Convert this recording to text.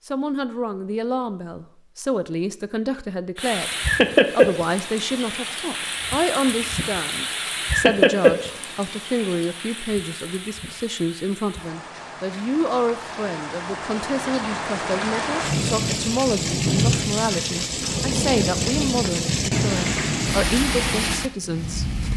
Someone had rung the alarm bell. So at least the conductor had declared. Otherwise they should not have stopped. I understand, said the judge, after fingering a few pages of the dispositions in front of him, that you are a friend of the Contessa di Castelnuovo, talk etymology and not morality. I say that we modern are in-business citizens.